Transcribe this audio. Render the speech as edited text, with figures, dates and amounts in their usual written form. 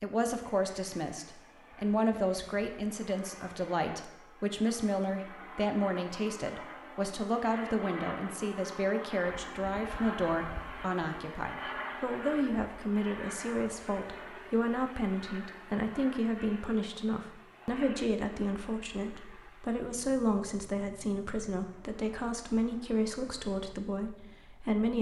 It was, of course, dismissed, and one of those great incidents of delight which Miss Milner that morning tasted was to look out of the window and see this very carriage drive from the door unoccupied. For although you have committed a serious fault, you are now penitent, and I think you have been punished enough. Never jeered at the unfortunate, but it was so long since they had seen a prisoner that they cast many curious looks towards the boy, and many